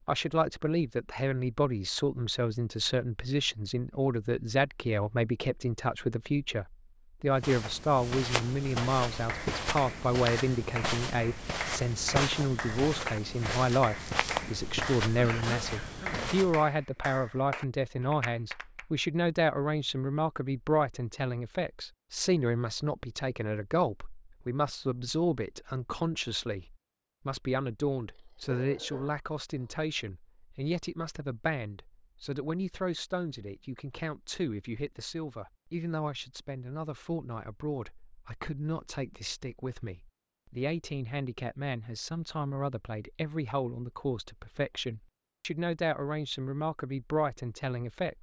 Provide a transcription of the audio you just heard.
I should like to believe that the heavenly bodies sort themselves into certain positions in order that Zadkiel may be kept in touch with the future. The idea of a star whizzing a million miles out of its path by way of indicating a sensational divorce case in high life is extraordinarily massive. If you or I had the power of life and death in our hands, we should no doubt arrange some remarkably bright and telling effects. Scenery must not be taken at a gulp. We must absorb it unconsciously. It must be unadorned, so that it shall lack ostentation, and yet it must have a band, so that when you throw stones at it you can count 2 if you hit the silver. Even though I should spend another fortnight abroad, I could not take this stick with me. The 18 handicap man has some time or other played every hole on the course to perfection. Should no doubt arrange some remarkably bright and telling effects.